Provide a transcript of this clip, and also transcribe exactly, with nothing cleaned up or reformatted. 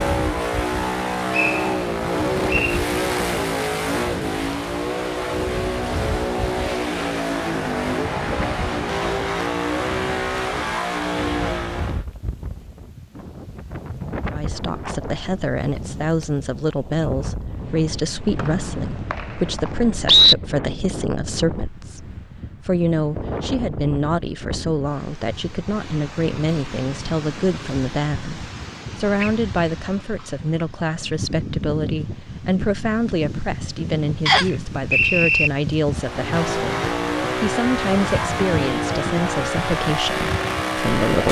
Stalks of the heather and its thousands of little bells raised a sweet rustling, which the princess took for the hissing of serpents. For, you know, she had been naughty for so long that she could not in a great many things tell the good from the bad. Surrounded by the comforts of middle-class respectability, and profoundly oppressed even in his youth by the Puritan ideals of the household, he sometimes experienced a sense of suffocation from the little